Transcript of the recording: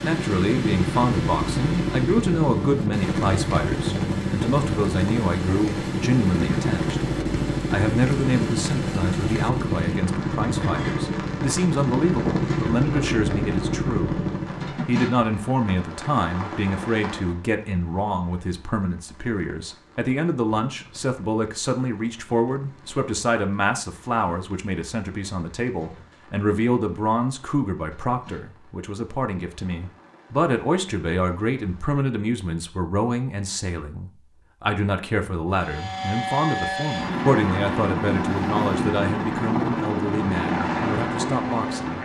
Naturally, being fond of boxing, I grew to know a good many prize fighters, and to most of those I knew I grew genuinely attached. I have never been able to sympathize with the outcry against prize fighters. This seems unbelievable, but Leonard assures me it is true. He did not inform me at the time, being afraid to get in wrong with his permanent superiors. At the end of the lunch, Seth Bullock suddenly reached forward, swept aside a mass of flowers which made a centerpiece on the table, and revealed a bronze cougar by Proctor, which was a parting gift to me. But at Oyster Bay, our great and permanent amusements were rowing and sailing. I do not care for the latter, and am fond of the former. Accordingly, I thought it better to acknowledge that I had become an elderly man and would have to stop boxing.